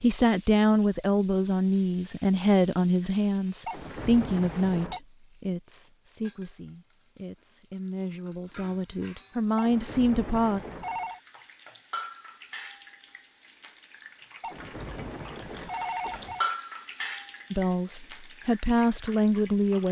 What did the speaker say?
He sat down with elbows on knees and head on his hands, thinking of night, its secrecy, its immeasurable solitude. Her mind seemed to pause. Bells had passed languidly away.